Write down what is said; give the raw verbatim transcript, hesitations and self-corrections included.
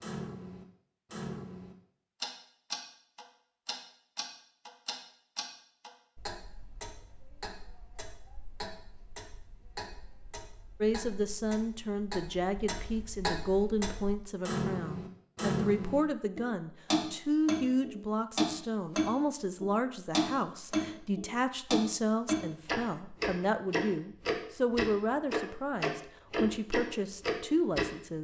Rays of the sun turned the jagged peaks into golden points of a crown. At the report of the gun, two huge blocks of stone, almost as large as a house, detached themselves and fell, and that would do. So we were rather surprised when she purchased two licenses